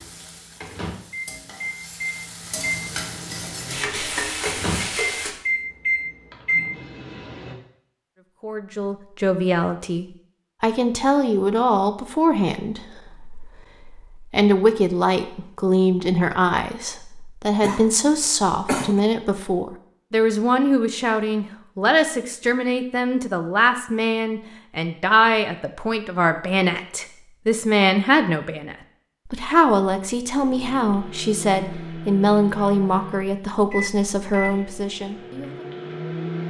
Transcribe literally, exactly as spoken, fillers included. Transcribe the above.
Cordial joviality. I can tell you it all beforehand. And a wicked light gleamed in her eyes that had been so soft a minute before. There was one who was shouting, "Let us exterminate them to the last man and die at the point of our bayonet." This man had no bayonet. "But how, Alexei? Tell me how," she said, in melancholy mockery at the hopelessness of her own position.